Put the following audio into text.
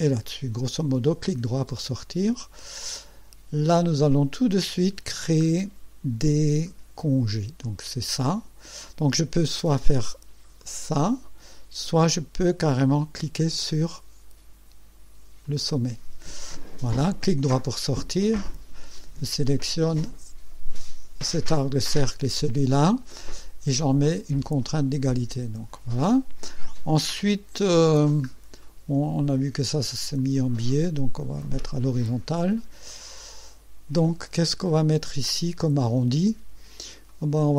et là-dessus. Grosso modo, clic droit pour sortir. Là, nous allons tout de suite créer des congés. Donc, c'est ça. Donc, je peux soit faire ça, soit je peux carrément cliquer sur le sommet. Voilà, clic droit pour sortir. Je sélectionne cet arc de cercle et celui-là. Et j'en mets une contrainte d'égalité. Donc, voilà. Ensuite, on a vu que ça s'est mis en biais. Donc, on va mettre à l'horizontale. Donc, qu'est-ce qu'on va mettre ici comme arrondi? On